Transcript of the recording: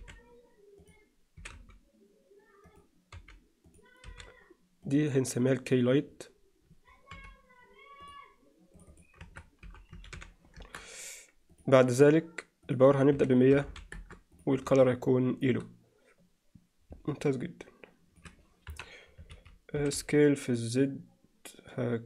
دي هنسميها الكي لايت. بعد ذلك الباور هنبدأ ب100 والكالر هيكون يلو. ممتاز جدا. سكيل في الزد